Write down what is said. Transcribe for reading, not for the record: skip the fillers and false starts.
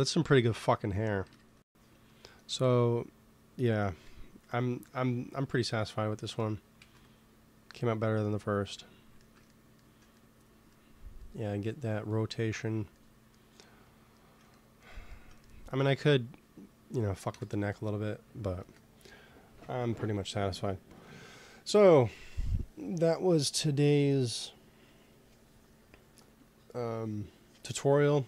That's some pretty good fucking hair. So, yeah, I'm pretty satisfied with this one. Came out better than the first. Yeah, get that rotation. I mean, I could, you know, fuck with the neck a little bit, but I'm pretty much satisfied. So, that was today's tutorial